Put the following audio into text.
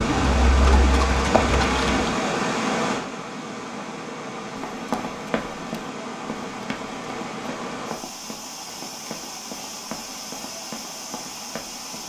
(no speech)